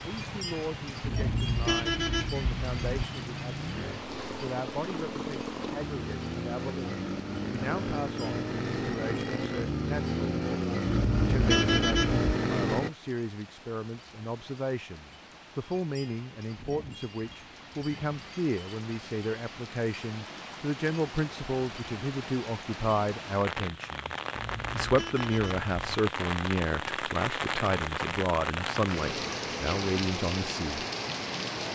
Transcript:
These two laws interject in line, form the foundation of the atmosphere, that our body represents the aggregate of our beliefs. We now pass on to the consideration of certain natural laws, which have been established by a long series of experiments and observations, the full meaning and importance of which will become clear when we see their application to the general principles which have hitherto occupied our attention. He swept the mirror half-circle in the air to flash the tidings abroad in the sunlight, now radiant on the sea.